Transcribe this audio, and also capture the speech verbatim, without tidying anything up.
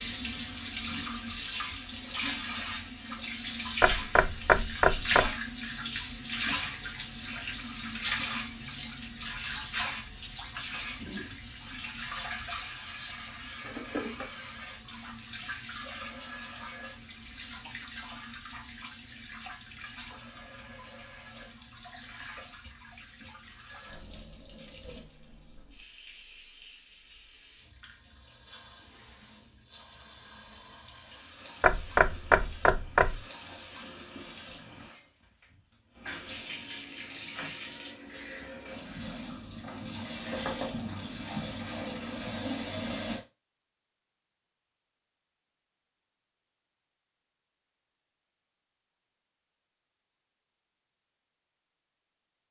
(no speech)